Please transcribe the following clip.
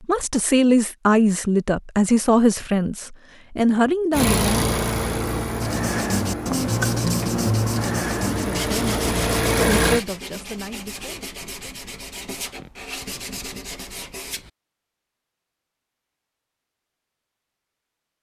Master Saley's eyes lit up as he saw his friends, and hurrying down the ramp, of just the night before.